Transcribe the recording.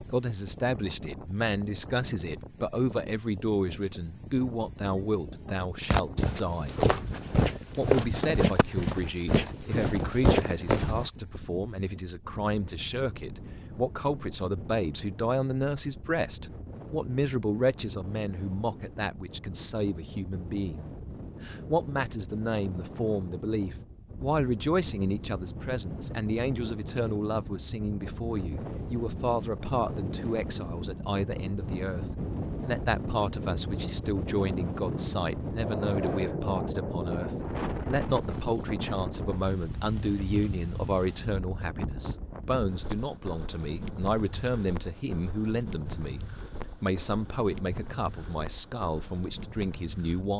God has established it, man discusses it, but over every door is written, do what thou wilt, thou shalt die. What will be said if I kill Brigitte? If every creature has his task to perform, and if it is a crime to shirk it, what culprits are the babes who die on the nurse's breast? What miserable wretches are men who mock at that which can save a human being? What matters the name, the form, the belief? While rejoicing in each other's presence, and the angels of eternal love were singing before you, you were farther apart than two exiles at either end of the earth. Let that part of us which is still joined in God's sight never know that we have parted upon earth. Let not the paltry chance of a moment undo the union of our eternal happiness. Bones do not belong to me, and I return them to him who lent them to me. May some poet make a cup of my skull from which to drink his new wine.